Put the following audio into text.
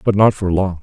but not for long.